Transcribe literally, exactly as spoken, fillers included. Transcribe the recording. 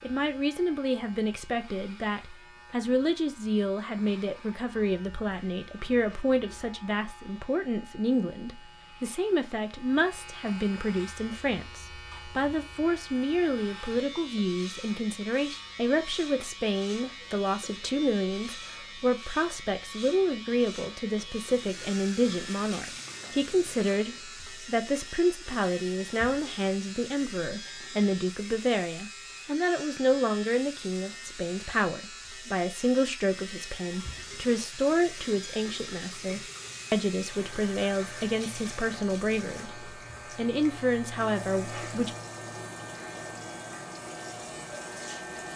It might reasonably have been expected that, as religious zeal had made the recovery of the Palatinate appear a point of such vast importance in England, the same effect must have been produced in France, by the force merely of political views and consideration. A rupture with Spain, the loss of two millions, were prospects little agreeable to this pacific and indigent monarch. He considered that this principality was now in the hands of the Emperor and the Duke of Bavaria, and that it was no longer in the King of Spain's power, by a single stroke of his pen, to restore it to its ancient master, prejudice which prevailed against his personal bravery. An inference, however, which